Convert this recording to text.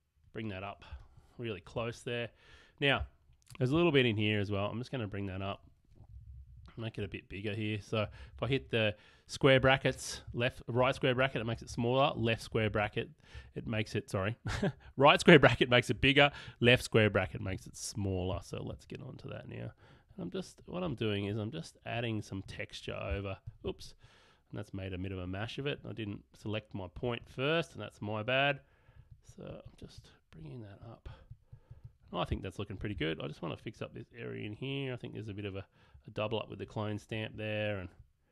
bring that up really close there. Now, there's a little bit in here as well. I'm just going to bring that up, make it a bit bigger here. So if I hit the square brackets, right square bracket, it makes it smaller. Left square bracket, it makes it, right square bracket makes it bigger. Left square bracket makes it smaller. So let's get on to that now. What I'm doing is I'm just adding some texture over. Oops. And that's made a bit of a mash of it. I didn't select my point first, and that's my bad. So I'm just bringing that up. Oh, I think that's looking pretty good. I just want to fix up this area in here. I think there's a bit of a double up with the clone stamp there, and